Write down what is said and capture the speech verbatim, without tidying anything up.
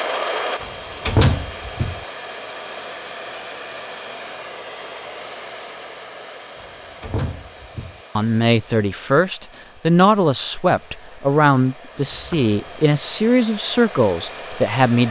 On May thirty-first, the Nautilus swept around the sea in a series of circles that had me